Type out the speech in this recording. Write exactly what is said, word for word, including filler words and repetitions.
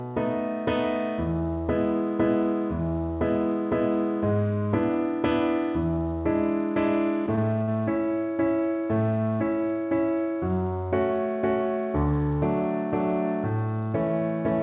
(no speech)